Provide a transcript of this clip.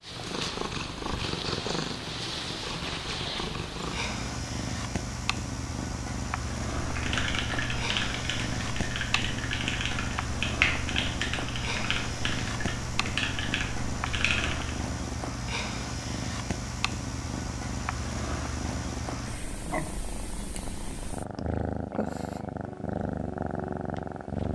(no speech)